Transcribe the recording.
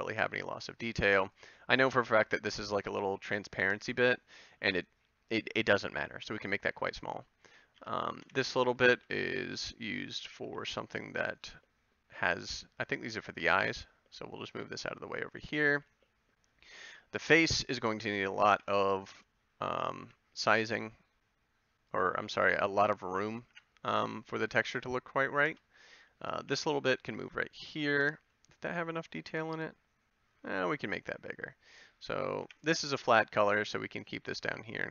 really have any loss of detail. I know for a fact that this is like a little transparency bit, and it doesn't matter, so we can make that quite small. This little bit is used for something that has, I think these are for the eyes, so we'll just move this out of the way over here. The face is going to need a lot of sizing, or I'm sorry, a lot of room for the texture to look quite right. This little bit can move right here. Did that have enough detail in it? We can make that bigger. So this is a flat color, so we can keep this down here